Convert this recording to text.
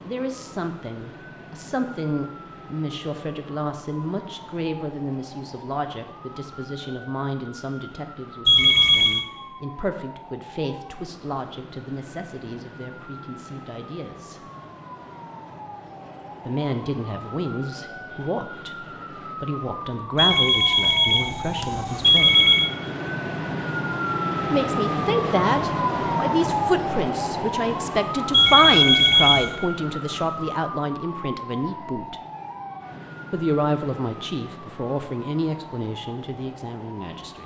There is something in M. Frederick Lawson much graver than the misuse of logic, the disposition of mind in some detectives which makes them, in perfect good faith, twist logic to the necessities of their preconceived ideas. The man didn't have wings, he walked, but he walked on the gravel which left no impression of his tread. It makes me think that, why, these footprints which I expected to find, he cried, pointing to the sharply outlined imprint of a neat boot. With the arrival of my chief, before offering any explanation to the examining magistrate,